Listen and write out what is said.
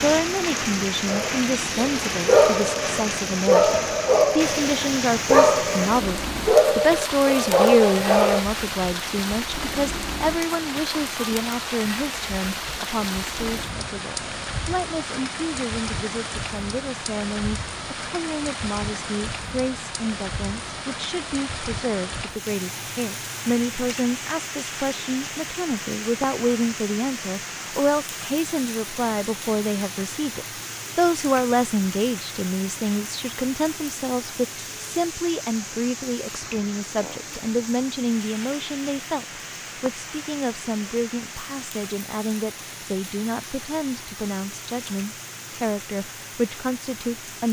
There are many conditions indispensable to the success of a narrative. These conditions are first, novelty. The best stories weary when they are multiplied too much because everyone wishes to be an actor in his turn upon the stage of the world. Politeness infuses into visits upon little ceremonies a coloring of modesty, grace, and deference, which should be preserved with the greatest care. Many persons ask this question mechanically without waiting for the answer, or else hasten to reply before they have received it. Those who are less engaged in these things should content themselves with simply and briefly explaining a subject and of mentioning the emotion they felt, with speaking of some brilliant passage and adding that they do not pretend to pronounce judgment, character, which constitutes a